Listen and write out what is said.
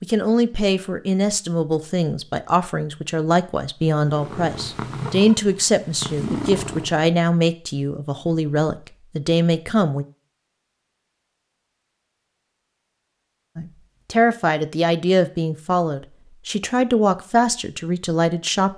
We can only pay for inestimable things by offerings which are likewise beyond all price. Deign to accept, monsieur, the gift which I now make to you of a holy relic. The day may come when... Terrified at the idea of being followed, she tried to walk faster to reach a lighted shop